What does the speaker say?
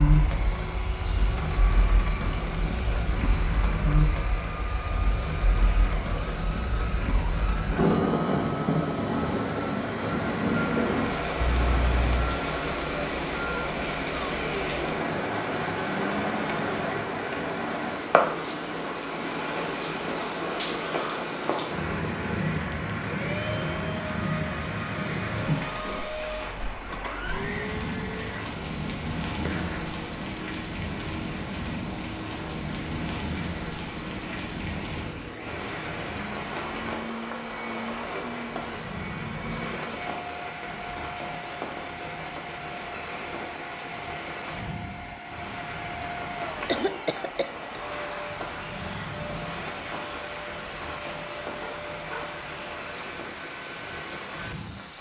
(no speech)